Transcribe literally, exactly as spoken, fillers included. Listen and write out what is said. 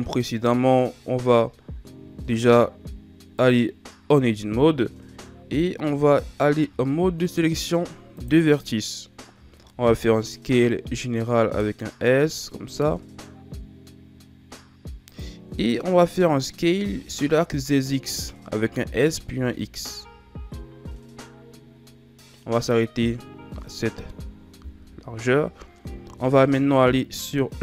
Précédemment, on va déjà aller en Edit Mode et on va aller en mode de sélection de vertices. On va faire un scale général avec un S comme ça. Et on va faire un scale sur l'axe des X avec un S puis un X. On va s'arrêter à cette largeur. On va maintenant aller sur